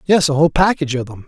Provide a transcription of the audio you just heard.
Yes, a whole package of them.